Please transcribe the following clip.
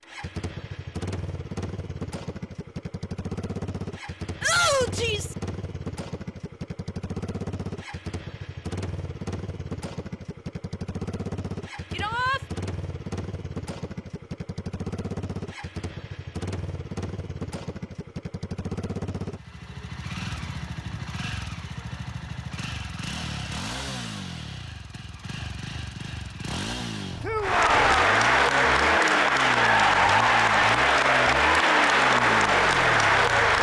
Oh, jeez! Get off!